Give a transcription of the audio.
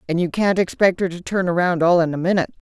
and you can't expect her to turn around all in a minute.